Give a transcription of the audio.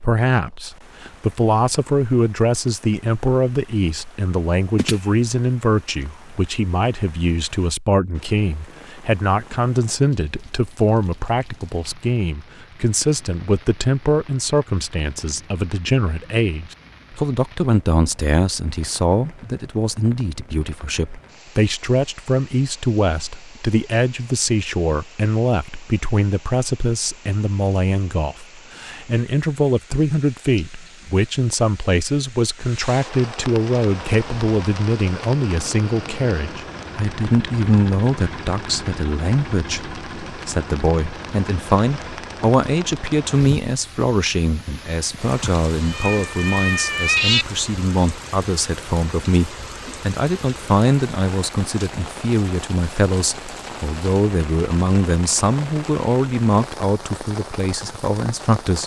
Perhaps the philosopher who addresses the Emperor of the East in the language of reason and virtue, which he might have used to a Spartan king, had not condescended to form a practicable scheme consistent with the temper and circumstances of a degenerate age. For the doctor went downstairs, and he saw that it was indeed a beautiful ship. They stretched from east to west to the edge of the seashore and left between the precipice and the Malayan Gulf, an interval of 300 feet, which in some places was contracted to a road capable of admitting only a single carriage. "I didn't even know that ducks had a language," said the boy, and in fine, our age appeared to me as flourishing and as fertile in powerful minds as any preceding one others had formed of me, and I did not find that I was considered inferior to my fellows, although there were among them some who were already marked out to fill the places of our instructors.